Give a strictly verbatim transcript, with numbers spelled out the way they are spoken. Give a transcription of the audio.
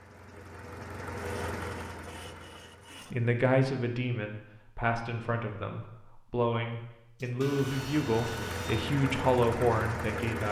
in the guise of a demon, passed in front of them, blowing, in lieu of a bugle, a huge hollow horn that gave out